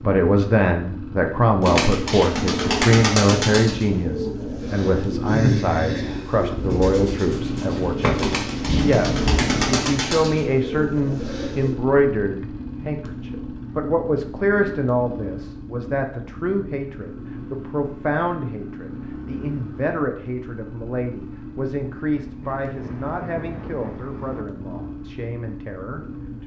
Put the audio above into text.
But it was then that Cromwell put forth his supreme military genius, and with his Ironsides crushed the royal troops at Worcester. Yes, if you show me a certain embroidered handkerchief. But what was clearest in all this was that the true hatred, the profound hatred, the inveterate hatred of Milady was increased by his not having killed her brother-in-law. Shame and terror